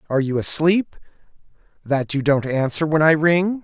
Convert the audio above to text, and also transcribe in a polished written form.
Are you asleep, that you don't answer when I ring?